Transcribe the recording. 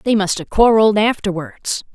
They must have quarreled afterwards.